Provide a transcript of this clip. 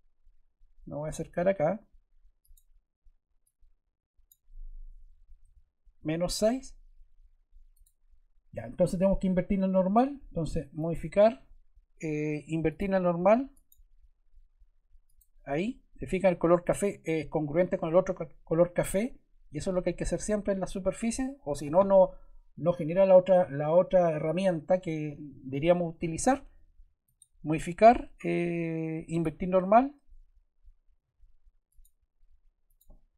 Me voy a acercar acá. Menos 6. Ya, entonces tenemos que invertir en normal. Entonces, modificar, invertir en normal. Ahí, se fijan, el color café es congruente con el otro color café. Y eso es lo que hay que hacer siempre en la superficie. O si no, no genera la otra herramienta que deberíamos utilizar. Modificar, invertir normal.